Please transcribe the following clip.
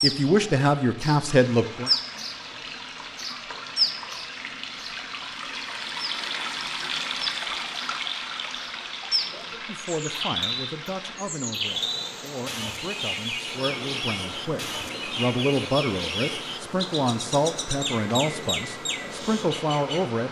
If you wish to have your calf's head look before the fire with a Dutch oven over it, or in a brick oven where it will brown quick. Rub a little butter over it, sprinkle on salt, pepper, and allspice, sprinkle flour over it,